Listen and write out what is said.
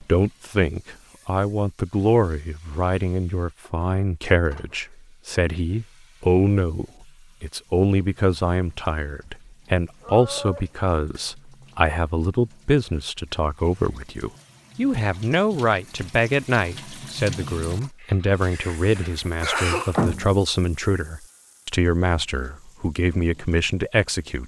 Don't think I want the glory of riding in your fine carriage, said he. Oh no, it's only because I am tired, and also because I have a little business to talk over with you. You have no right to beg at night, said the groom, endeavoring to rid his master of the troublesome intruder. To your master, who gave me a commission to execute,